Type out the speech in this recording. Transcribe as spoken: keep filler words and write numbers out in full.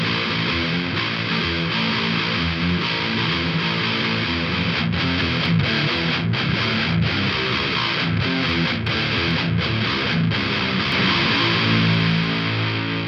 (no speech)